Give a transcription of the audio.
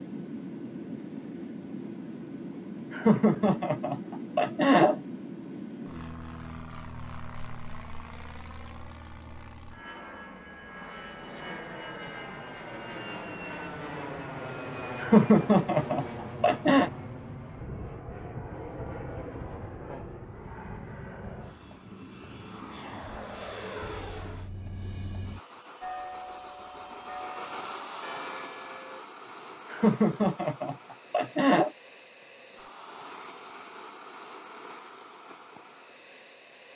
(no speech)